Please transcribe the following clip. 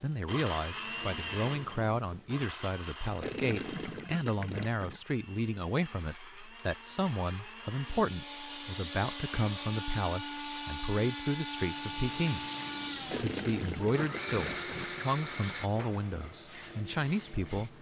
Then they realized, by the growing crowd on either side of the palace gate and along the narrow street leading away from it, that someone of importance was about to come from the palace and parade through the streets of Peking. Could see embroidered silk hung from all the windows, and Chinese people